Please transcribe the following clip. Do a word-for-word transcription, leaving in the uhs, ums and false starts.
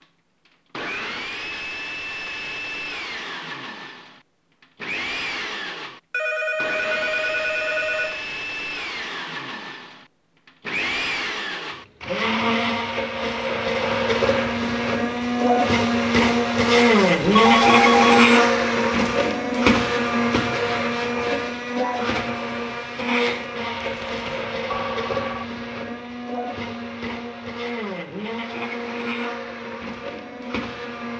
(no speech)